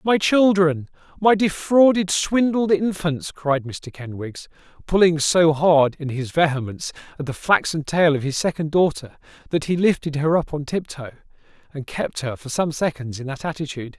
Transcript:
"My children! My defrauded, swindled infants!" cried Mr. Kenwigs, pulling so hard in his vehemence at the flaxen tail of his second daughter that he lifted her up on tiptoe, and kept her for some seconds in that attitude.